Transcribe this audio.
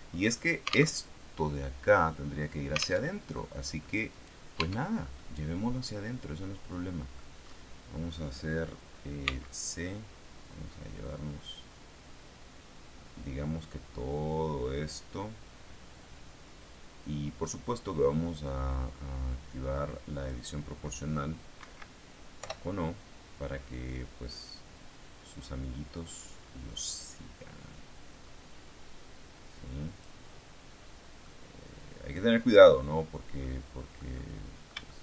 Y es que esto de acá tendría que ir hacia adentro. Así que, pues nada, llevémoslo hacia adentro, eso no es problema. Vamos a hacer C, vamos a llevarnos, digamos que todo esto. Y por supuesto que vamos a activar la edición proporcional o no, para que pues sus amiguitos los sigan. ¿Sí? Hay que tener cuidado, ¿no? Porque pues,